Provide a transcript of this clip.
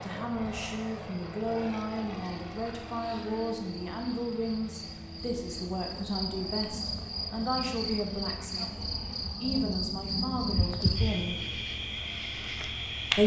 The hammer shook and the glowing iron while the red fire roars and the anvil rings. This is the work that I do best, and I shall be a blacksmith, even as my father was before me."